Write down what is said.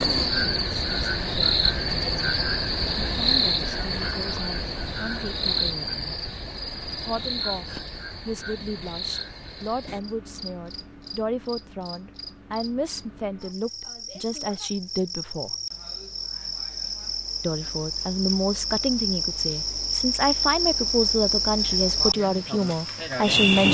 Hot and coughed, Miss Woodley blushed, Lord Elmwood sneered, Dorriforth frowned, and Miss Fenton looked just as she did before. Dorriforth, as the most cutting thing he could say, "Since I find my proposal of the country has put you out of humour, I shall mention